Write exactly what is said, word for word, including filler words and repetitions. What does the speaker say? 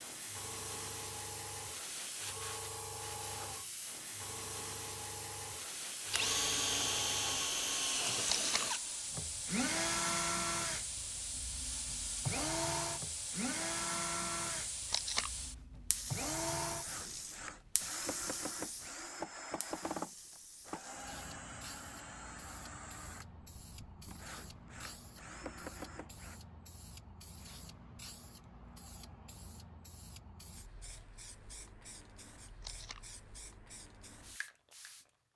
(no speech)